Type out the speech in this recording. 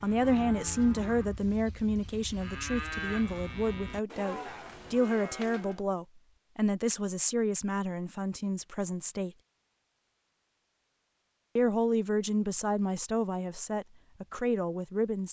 On the other hand, it seemed to her that the mere communication of the truth to the invalid would, without doubt, deal her a terrible blow, and that this was a serious matter in Fantine's present state. "Dear Holy Virgin, beside my stove I have set a cradle with ribbons